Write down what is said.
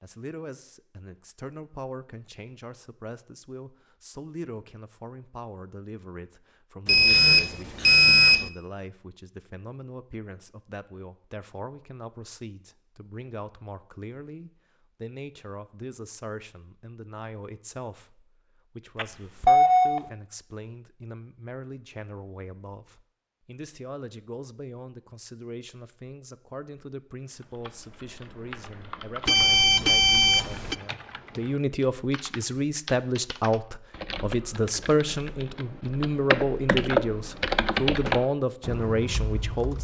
As little as an external power can change or suppress this will, so little can a foreign power deliver it from the miseries which proceed from the life which is the phenomenal appearance of that will. Therefore, we can now proceed to bring out more clearly the nature of this assertion and denial itself, which was referred to and explained in a merely general way above. In this theology goes beyond the consideration of things according to the principle of sufficient reason and recognizes the idea of man, the unity of which is re-established out of its dispersion into innumerable individuals through the bond of generation which holds